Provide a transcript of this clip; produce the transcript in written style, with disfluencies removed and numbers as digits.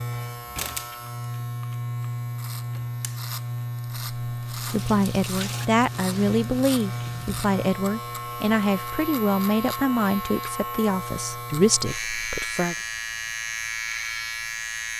replied Edward. That I really believe, replied Edward, and I have pretty well made up my mind to accept the office. Heuristic, but